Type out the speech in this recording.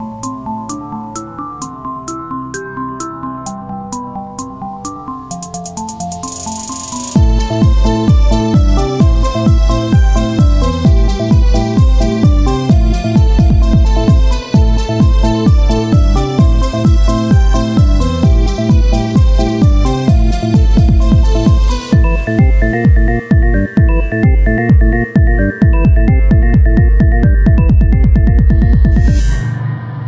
(no speech)